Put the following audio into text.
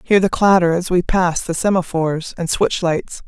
Hear the clatter as we pass the semaphores and switch lights.